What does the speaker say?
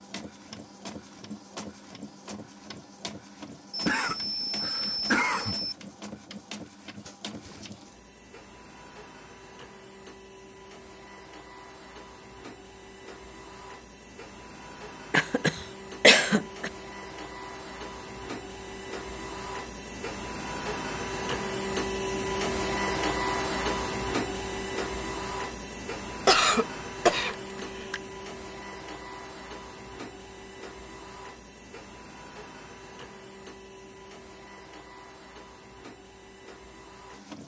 (no speech)